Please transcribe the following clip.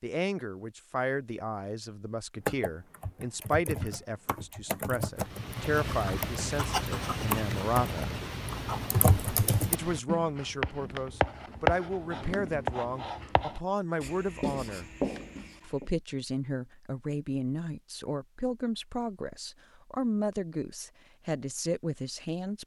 The anger which fired the eyes of the musketeer, in spite of his efforts to suppress it, terrified his sensitive inamorata. "It was wrong, Monsieur Porthos, but I will repair that wrong upon my word of honor." For pictures in her Arabian Nights or Pilgrim's Progress or Mother Goose had to sit with his hands